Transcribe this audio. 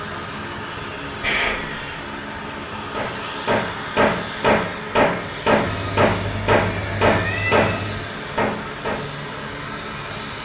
(no speech)